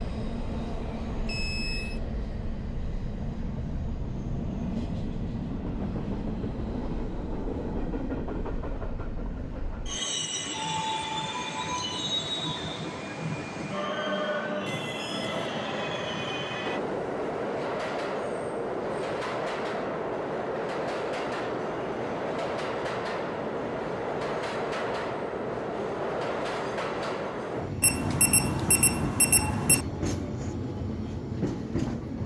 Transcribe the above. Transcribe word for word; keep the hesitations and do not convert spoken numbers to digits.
(no speech)